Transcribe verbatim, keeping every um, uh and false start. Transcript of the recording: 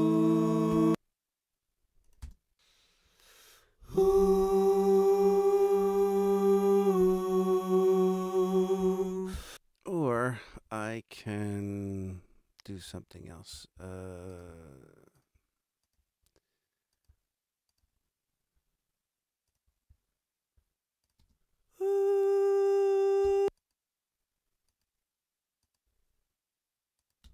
Or I can do something else. Uh,